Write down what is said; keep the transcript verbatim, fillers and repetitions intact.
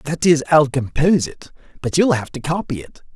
That is, I'll compose it, but you'll have to copy it.